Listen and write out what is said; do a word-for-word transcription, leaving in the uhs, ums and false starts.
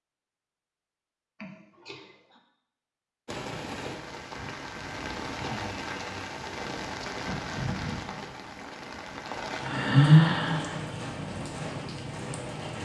(no speech)